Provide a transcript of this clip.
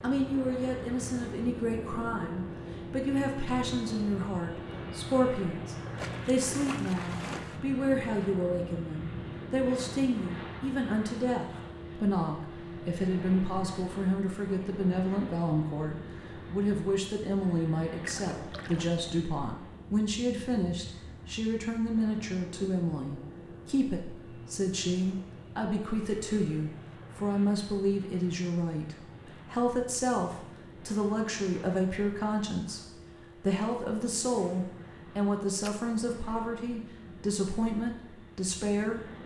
I mean, you are yet innocent of any great crime, but you have passions in your heart, scorpions. They sleep now. Beware how you awaken them. They will sting you, even unto death. Binnock, if it had been possible for him to forget the benevolent Valancourt, would have wished that Emily might accept the just Dupont. When she had finished, she returned the miniature to Emily. "Keep it," said she. "I bequeath it to you, for I must believe it is your right. Health itself to the luxury of a pure conscience, the health of the soul, and what the sufferings of poverty, disappointment, despair,